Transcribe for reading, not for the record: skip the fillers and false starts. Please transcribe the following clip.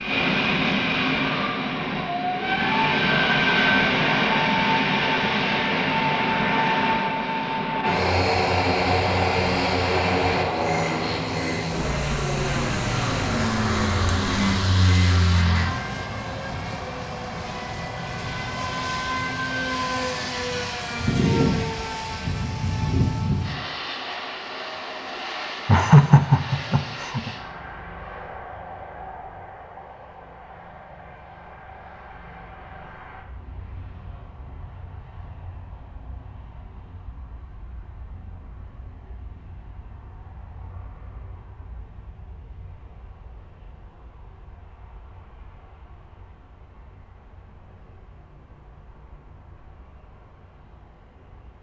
(no speech)